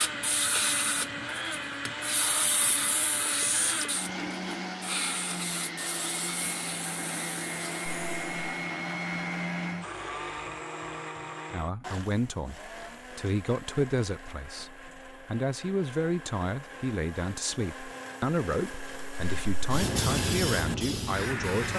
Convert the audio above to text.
And went on till he got to a desert place, and as he was very tired he lay down to sleep. Down a rope, and if you tie it tightly around you, I will draw it